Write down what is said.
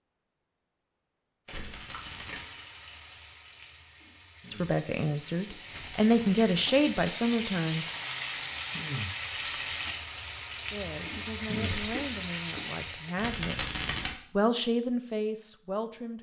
Rebecca answered, and they can get a shade by summertime. Good, because my Aunt Miranda may not like to have me. Well-shaven face, well-trimmed